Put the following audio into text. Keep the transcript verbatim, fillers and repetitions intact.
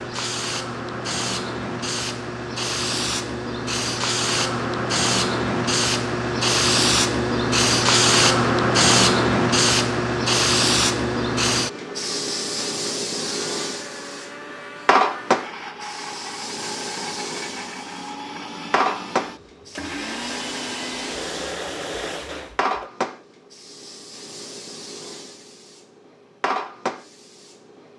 (no speech)